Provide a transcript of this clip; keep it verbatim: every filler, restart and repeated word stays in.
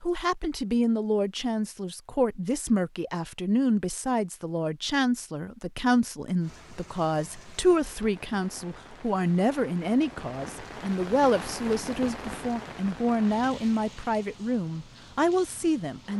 who happened to be in the Lord Chancellor's court this murky afternoon besides the Lord Chancellor, the counsel in the cause, two or three counsel who are never in any cause, and the well of solicitors before, and who are now in my private room. I will see them, and